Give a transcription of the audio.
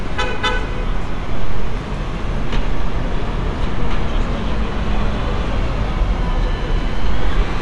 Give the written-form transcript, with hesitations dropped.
(no speech)